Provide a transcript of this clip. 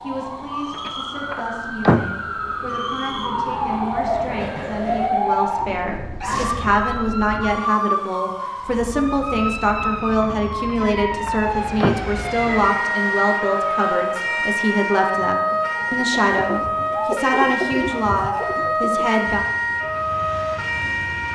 He was pleased to sit thus musing, for the climb had taken more strength than he could well spare. His cabin was not yet habitable, for the simple things Dr. Hoyle had accumulated to serve his needs were still locked in well-built cupboards, as he had left them. In the shadow, he sat on a huge log, his head bowed.